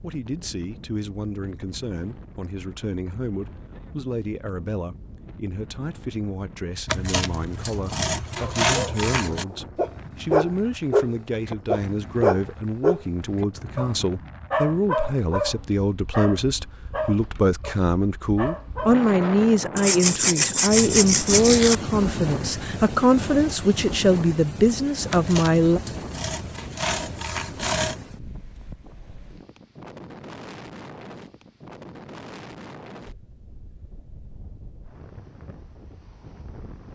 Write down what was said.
What he did see, to his wonder and concern, on his returning homeward, was Lady Arabella, in her tight-fitting white dress and ermine collar, but without her emeralds. She was emerging from the gate of Diana's Grove and walking towards the castle. They were all pale except the old diplomatist, who looked both calm and cool. On my knees I entreat, I implore your confidence, a confidence which it shall be the business of my life.